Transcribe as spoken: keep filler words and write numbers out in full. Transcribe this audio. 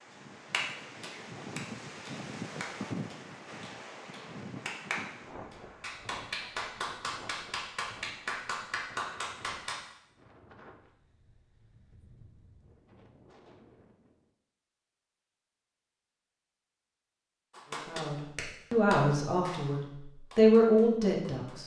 Two hours afterward, they were all dead ducks.